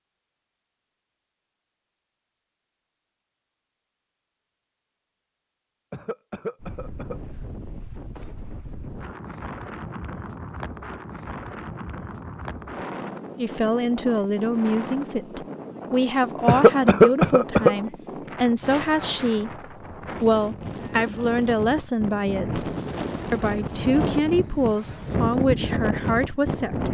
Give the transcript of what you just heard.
He fell into a little musing fit. "We have all had a beautiful time, and so has she. Well, I've learned a lesson by it. By 2 candy pools on which her heart was set.